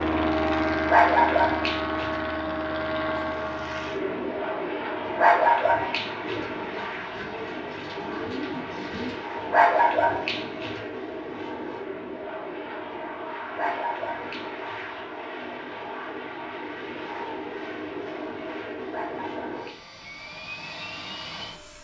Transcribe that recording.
(no speech)